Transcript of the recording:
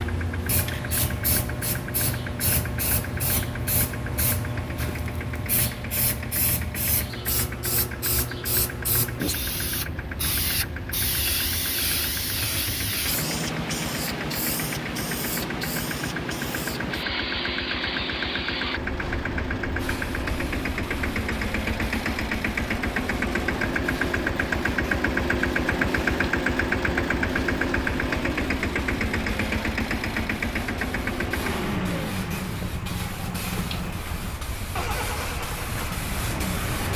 (no speech)